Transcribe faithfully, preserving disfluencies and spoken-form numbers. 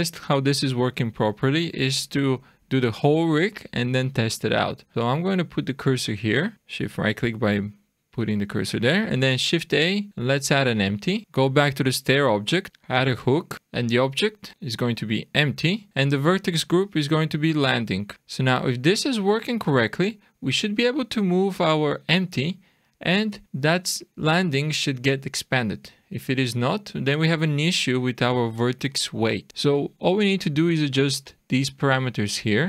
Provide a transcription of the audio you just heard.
Test how this is working properly is to do the whole rig and then test it out. So I'm going to put the cursor here, shift right click by putting the cursor there, and then shift A, let's add an empty. Go back to the stair object, add a hook, and the object is going to be empty, and the vertex group is going to be landing. So now if this is working correctly, we should be able to move our empty, and that landing should get expanded. If it is not, then we have an issue with our vertex weight. So all we need to do is adjust these parameters here.